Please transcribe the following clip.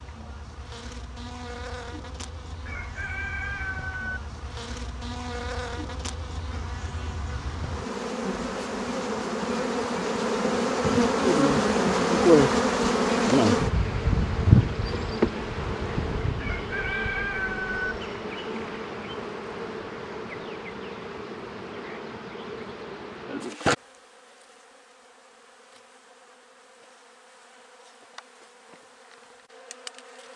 (no speech)